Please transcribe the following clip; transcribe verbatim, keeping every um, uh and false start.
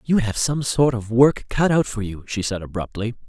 "You have some sort of work cut out for you," she said abruptly.